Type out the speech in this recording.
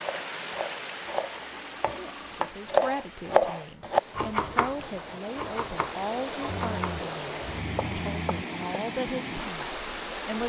with his gratitude to me, and so has laid open all his heart to me, told me all that has passed, and was